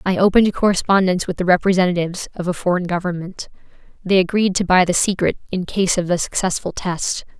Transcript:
I opened correspondence with the representatives of a foreign government. They agreed to buy the secret in case of a successful test.